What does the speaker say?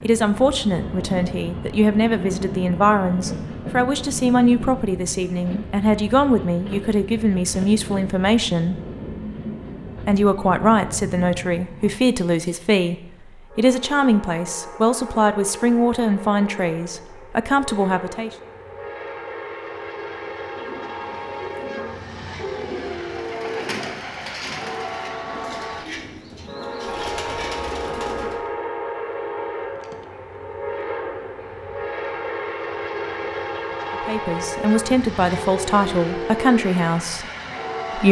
"It is unfortunate," returned he, "that you have never visited the environs, for I wish to see my new property this evening, and had you gone with me, you could have given me some useful information." "And you are quite right," said the notary, who feared to lose his fee. "It is a charming place, well supplied with spring water and fine trees, a comfortable habitation." Papers, and was tempted by the false title, a country house.